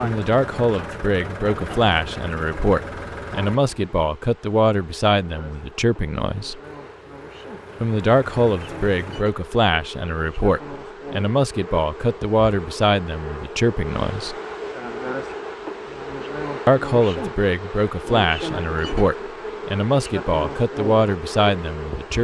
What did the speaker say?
In the dark hull of the brig broke a flash and a report, and a musket ball cut the water beside them with a chirping noise. From the dark hull of the brig broke a flash and a report, and a musket ball cut the water beside them with a chirping noise. The dark hull of the brig broke a flash and a report, and a musket ball cut the water beside them with a chirping noise.